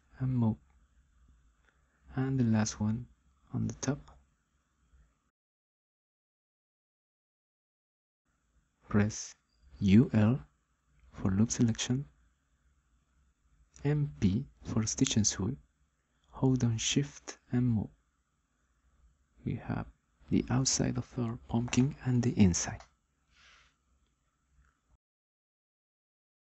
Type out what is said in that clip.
and move, and the last one on the top. Press UL for loop selection and P for stitch and sew. Hold down Shift and move. We have the outside of our pumpkin and the inside.